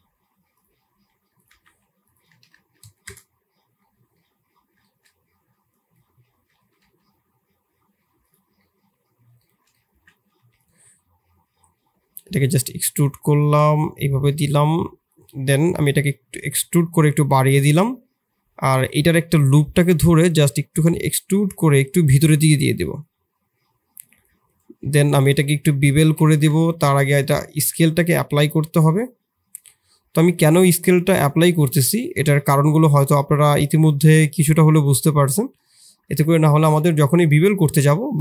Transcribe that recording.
এটাকে just extrude করলাম, এইভাবে দিলাম, দেন আমি এটাকে একটু এক্সট্রুড করে একটু বাড়িয়ে দিলাম, আর এটার একটা লুপটাকে ধরে জাস্ট একটুখানি এক্সট্রুড করে একটু ভিতরে দিকে দিয়ে দেব। দেন আমি এটাকে একটু বিবেল করে দেব। তার আগে এটা স্কেলটাকে অ্যাপ্লাই করতে হবে। তো আমি কেন স্কেলটা অ্যাপ্লাই করতেছি এটার কারণগুলো হয়তো আপনারা ইতিমধ্যে কিছুটা হলেও বুঝতে পারছেন। এতে করে না হলে আমাদের যখনই বিবেল করতে যাব